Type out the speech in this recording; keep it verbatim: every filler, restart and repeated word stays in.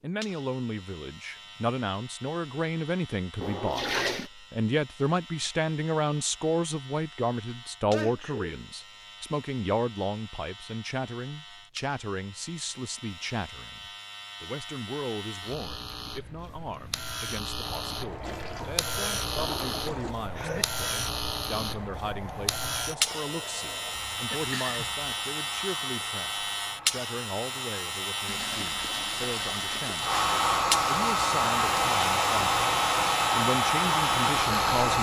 In many a lonely village, not an ounce nor a grain of anything could be bought, and yet there might be standing around scores of white-garmented, stalwart Koreans, smoking yard-long pipes and chattering, chattering, ceaselessly chattering. The Western world is warned, if not armed, against the possibility. They had tramped probably forty miles this way, down from their hiding places just for a look-see, and forty miles back they would cheerfully tramp, chattering all the way over what they had seen, failed to understand it. It was a sign of time and conflict, and when changing conditions cause